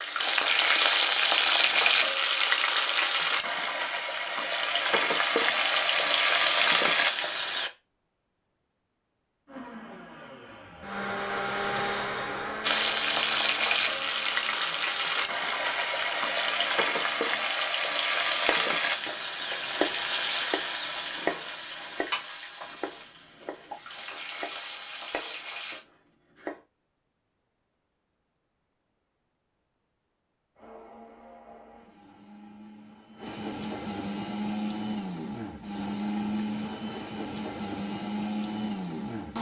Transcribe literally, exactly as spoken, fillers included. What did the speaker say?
(no speech)